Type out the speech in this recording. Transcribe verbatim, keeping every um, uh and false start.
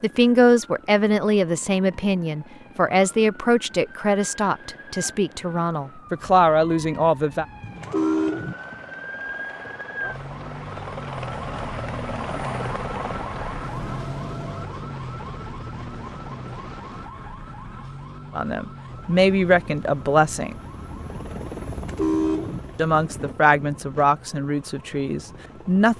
The Fingos were evidently of the same opinion, for as they approached it, Creta stopped to speak to Ronald. For Clara, losing all the va- on them may be reckoned a blessing. Amongst the fragments of rocks and roots of trees, nothing